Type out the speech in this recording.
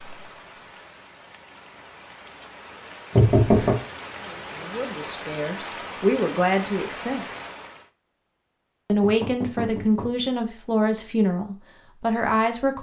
Wood was scarce. We were glad to accept. And awakened for the conclusion of Flora's funeral, but her eyes were